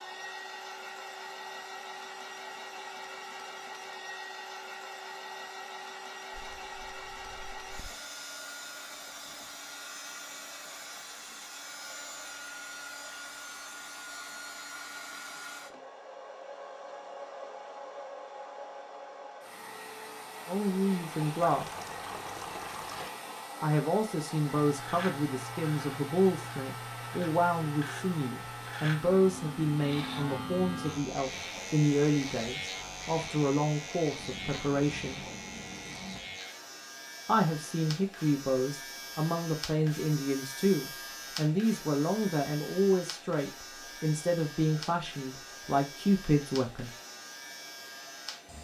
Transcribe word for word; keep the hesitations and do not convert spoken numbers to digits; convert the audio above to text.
Leaves and grass. I have also seen bows covered with the skins of the bull snake, or wound with sinew, and bows have been made from the horns of the elk in the early days, after a long course of preparation. I have seen hickory bows among the Plains Indians too, and these were longer and always straight, instead of being fashioned like Cupid's weapon.